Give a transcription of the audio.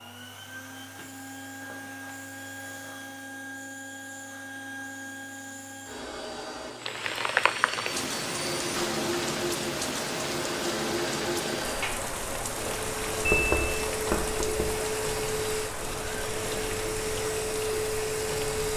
(no speech)